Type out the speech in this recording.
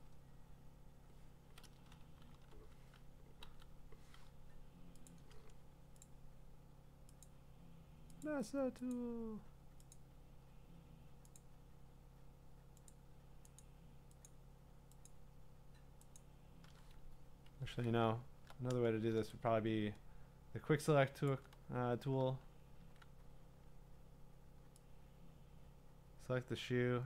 NASA tool. Actually, you know, another way to do this would probably be the quick select tool. Select the shoe.